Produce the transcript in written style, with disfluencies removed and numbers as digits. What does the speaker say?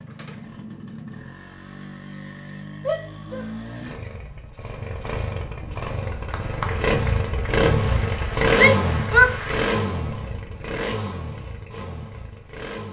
(no speech)